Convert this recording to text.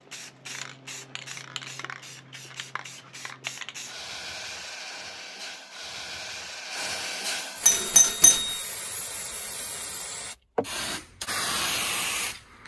(no speech)